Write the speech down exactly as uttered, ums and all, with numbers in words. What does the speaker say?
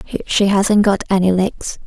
She hasn't got any legs.